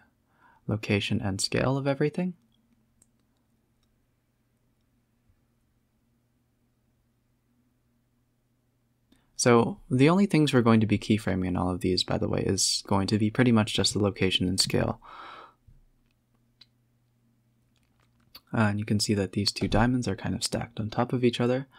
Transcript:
location and scale of everything. So the only things we're going to be keyframing in all of these, by the way, is going to be pretty much just the location and scale. And you can see that these two diamonds are kind of stacked on top of each other.